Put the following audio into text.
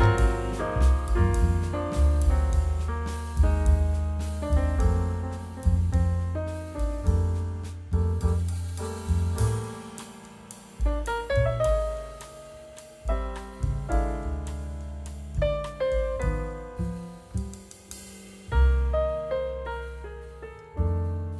(no speech)